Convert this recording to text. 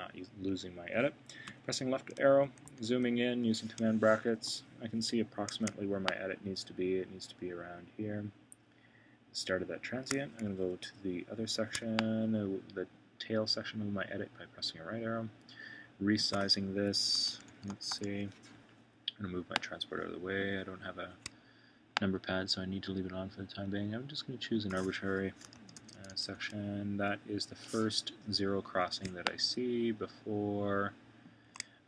not losing my edit. Pressing left arrow, zooming in using command brackets, I can see approximately where my edit needs to be. It needs to be around here. The start of that transient. I'm going to go to the other section, the tail section of my edit by pressing a right arrow. Resizing this, let's see. I'm going to move my transport out of the way. I don't have a number pad, so I need to leave it on for the time being. I'm just going to choose an arbitrary section. That is the first zero crossing that I see before